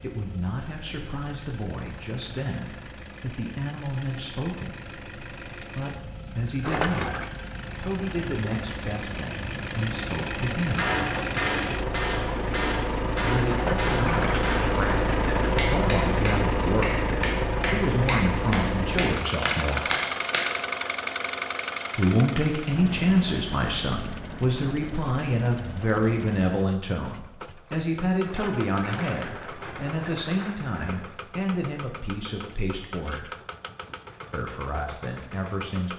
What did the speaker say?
It would not have surprised the boy just then if the animal had spoken. But as he did not, Toby did the next best thing and spoke to him. When they first arrived, Bubba began to work. He was more in the front and showed himself more. "We won't take any chances, my son," was the reply in a very benevolent tone, as he patted Toby on the head and at the same time handed him a piece of pasteboard. "Better for us than ever since